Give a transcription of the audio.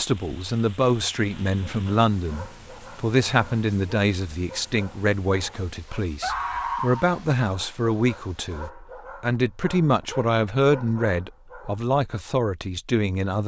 Constables and the Bow Street men from London, for this happened in the days of the extinct red-waistcoated police, were about the house for a week or two, and did pretty much what I have heard and read of like authorities doing in other